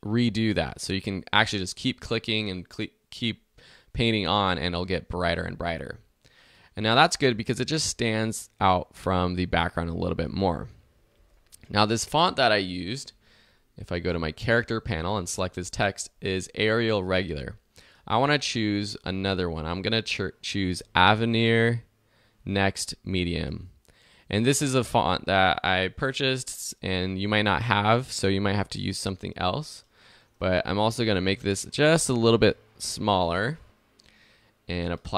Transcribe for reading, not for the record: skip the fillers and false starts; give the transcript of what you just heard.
redo that. So you can actually just keep clicking and keep painting on, and it'll get brighter and brighter. And now that's good because it just stands out from the background a little bit more. Now this font that I used, if I go to my character panel and select this text, is Arial Regular. I want to choose another one. I'm going to choose Avenir Next Medium. And this is a font that I purchased and you might not have, so you might have to use something else. But I'm also going to make this just a little bit smaller and apply